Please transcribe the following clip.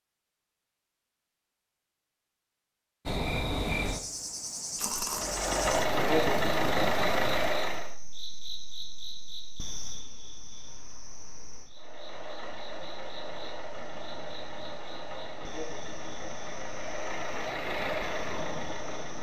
(no speech)